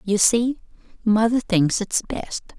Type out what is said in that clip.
You see, Mother thinks it's best.